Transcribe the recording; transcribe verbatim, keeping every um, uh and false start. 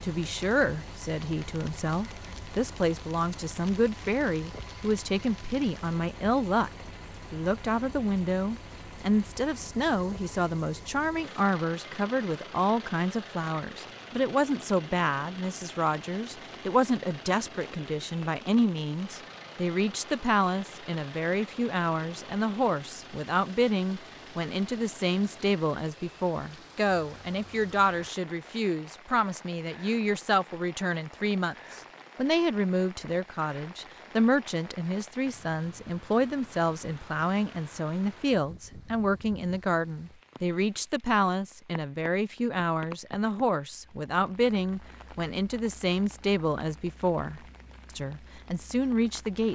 "To be sure," said he to himself, "this place belongs to some good fairy who has taken pity on my ill luck." He looked out of the window, and instead of snow he saw the most charming arbors covered with all kinds of flowers. But it wasn't so bad, Missus Rogers. It wasn't a desperate condition by any means. They reached the palace in a very few hours, and the horse, without bidding, went into the same stable as before. "Go, and if your daughter should refuse, promise me that you yourself will return in three months." When they had removed to their cottage, the merchant and his three sons employed themselves in plowing and sowing the fields, and working in the garden. They reached the palace in a very few hours, and the horse, without bidding, went into the same stable as before, and soon reached the gate